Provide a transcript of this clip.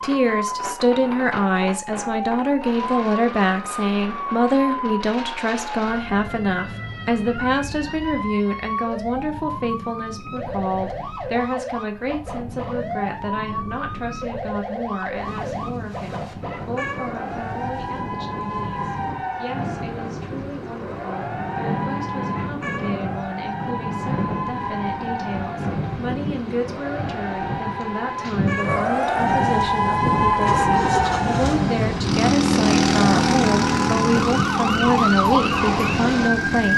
Tears stood in her eyes as my daughter gave the letter back, saying, "Mother, we don't trust God half enough." As the past has been reviewed and God's wonderful faithfulness recalled, there has come a great sense of regret that I have not trusted God more and asked more of Him, both for my family and the Chinese. Yes, it is truly wonderful. The request was a complicated one, including several definite details. Money and goods were returned, and from that time the violent opposition of the people ceased. We went there to get a site for our home, but we looked for more than a week. We could find no place.